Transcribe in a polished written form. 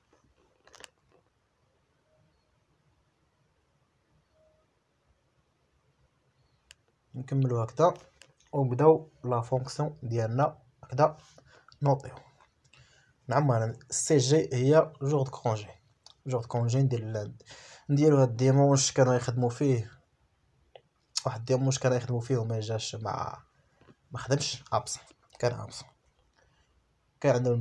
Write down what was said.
نكملو هكذا ونبداو لا فونكسيون ديالنا هكذا نوطيو. نعم السي جي هي جور دو كونجي. جور دو كونجي نديرو هاد الديمونش كانوا يخدموا فيه، واحد الديمونش كانوا يخدموا فيه وما جاش، ما خدمش، ابسط كان ابسط، كان عندهم